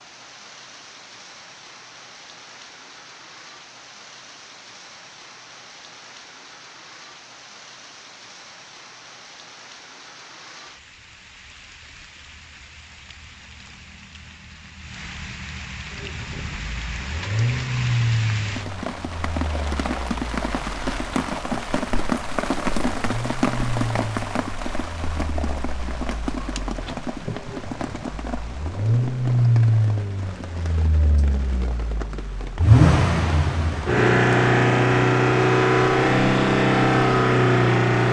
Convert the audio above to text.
(no speech)